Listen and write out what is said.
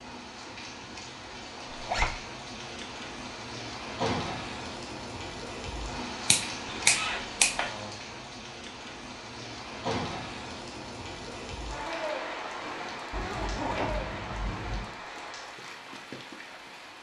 (no speech)